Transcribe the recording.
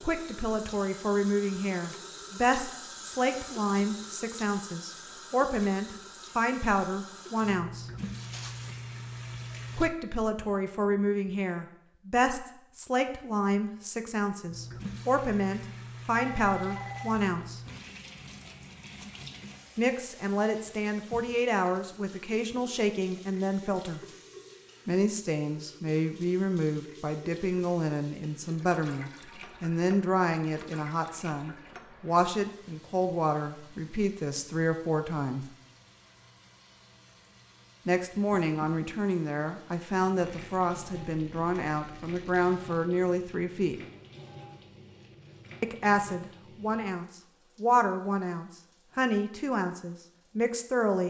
Quick depilatory for removing hair. Best slaked lime 6 ounces. Orpiment fine powder 1 ounce. Quick depilatory for removing hair. Best slaked lime 6 ounces. Orpiment fine powder 1 ounce. Mix and let it stand 48 hours with occasional shaking and then filter. Many stains may be removed by dipping the linen in some buttermilk and then drying it in a hot sun. Wash it in cold water. Repeat this 3 or 4 times. Next morning, on returning there, I found that the frost had been drawn out from the ground for nearly 3 feet. Acid 1 ounce. Water 1 ounce. Honey 2 ounces. Mix thoroughly.